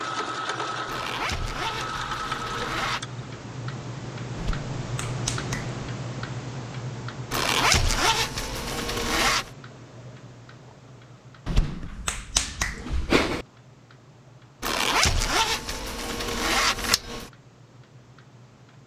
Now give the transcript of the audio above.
(no speech)